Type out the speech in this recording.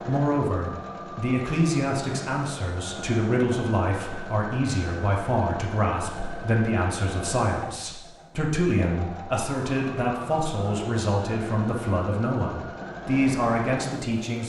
Moreover, the ecclesiastic's answers to the riddles of life are easier by far to grasp than the answers of science. Tertullian asserted that fossils resulted from the flood of Noah. These are against the teachings